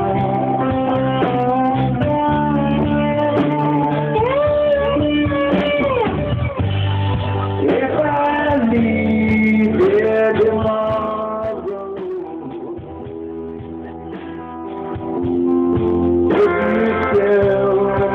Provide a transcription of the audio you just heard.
(no speech)